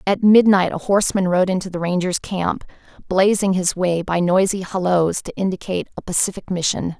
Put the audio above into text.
At midnight, a horseman rode into the Rangers' camp, blazing his way by noisy hellos to indicate a Pacific mission.